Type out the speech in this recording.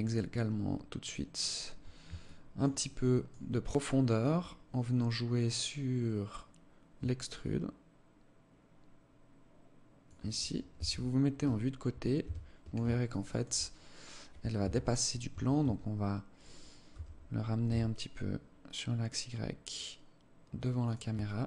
également tout de suite un petit peu de profondeur en venant jouer sur l'extrude. Ici, si vous vous mettez en vue de côté, vous verrez qu'en fait, elle va dépasser du plan, donc on va le ramener un petit peu sur l'axe Y devant la caméra.